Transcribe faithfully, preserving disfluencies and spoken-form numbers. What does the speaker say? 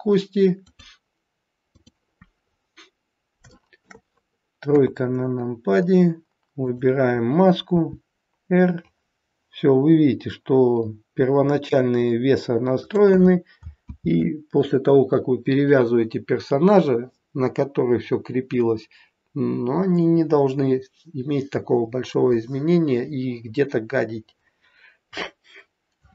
кости. Тройка на нампаде. Выбираем маску R. Все, вы видите, что первоначальные веса настроены. И после того, как вы перевязываете персонажа, на который все крепилось, но они не должны иметь такого большого изменения и где-то гадить.